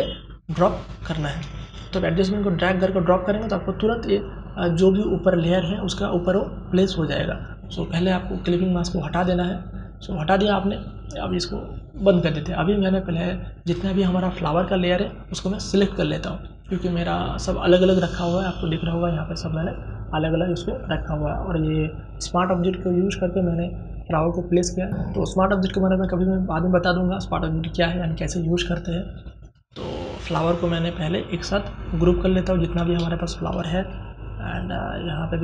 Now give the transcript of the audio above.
Drop करना है। तो एडजस्टमेंट को ड्रैग करके ड्रॉप करेंगे तो आपको तुरंत ये जो भी ऊपर लेयर है उसका ऊपर वो प्लेस हो जाएगा। सो पहले आपको क्लिपिंग मास्क को हटा देना है। सो हटा दिया आपने, अब इसको बंद कर देते हैं। अभी मैंने पहले जितना भी हमारा फ्लावर का लेयर है उसको मैं सिलेक्ट कर लेता हूँ, क्योंकि मेरा सब अलग अलग रखा हुआ है। आपको दिख रहा होगा यहाँ पे सब मैंने अलग अलग उसको रखा हुआ है। और ये स्मार्ट ऑब्जेक्ट को यूज़ करके मैंने फ्लावर को प्लेस किया। तो स्मार्ट ऑब्जेक्ट के बारे में कभी मैं बाद में बता दूंगा स्मार्ट ऑब्जेक्ट क्या है, यानी कैसे यूज़ करते हैं। तो फ्लावर को मैंने पहले एक साथ ग्रुप कर लेता हूँ जितना भी हमारे पास फ्लावर है। एंड यहाँ पे